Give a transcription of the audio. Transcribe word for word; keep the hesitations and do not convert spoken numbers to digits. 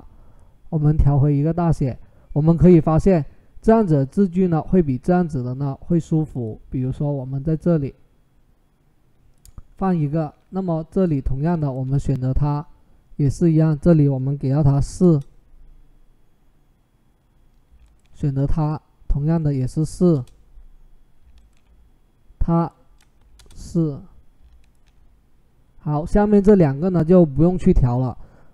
我们调回一个大写，我们可以发现这样子的字距呢会比这样子的呢会舒服。比如说我们在这里放一个，那么这里同样的我们选择它也是一样，这里我们给到它四，选择它同样的也是四，它四。好，下面这两个呢就不用去调了。